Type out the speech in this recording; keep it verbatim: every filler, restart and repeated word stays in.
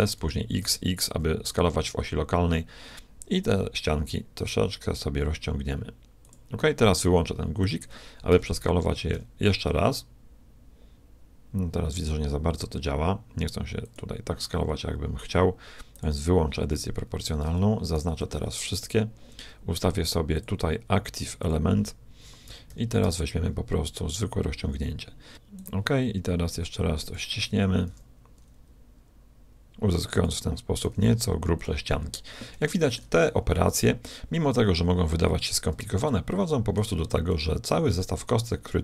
S, później X, X, aby skalować w osi lokalnej i te ścianki troszeczkę sobie rozciągniemy. OK, teraz wyłączę ten guzik, aby przeskalować je jeszcze raz. No teraz widzę, że nie za bardzo to działa. Nie chcę się tutaj tak skalować, jakbym chciał, więc wyłączę edycję proporcjonalną. Zaznaczę teraz wszystkie. Ustawię sobie tutaj Active Element i teraz weźmiemy po prostu zwykłe rozciągnięcie. OK, i teraz jeszcze raz to ściśniemy, uzyskując w ten sposób nieco grubsze ścianki. Jak widać, te operacje, mimo tego, że mogą wydawać się skomplikowane, prowadzą po prostu do tego, że cały zestaw kostek, który